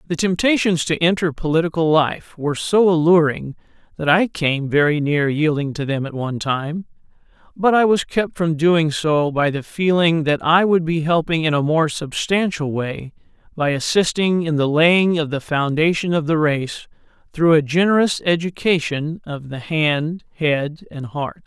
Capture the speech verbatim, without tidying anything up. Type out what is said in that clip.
The temptations to enter political life were so alluring that I came very near yielding to them at one time, but I was kept from doing so by the feeling that I would be helping in a more substantial way by assisting in the laying of the foundation of the race through a generous education of the hand, head, and heart.